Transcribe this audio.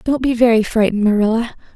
Don't be very frightened, Marilla.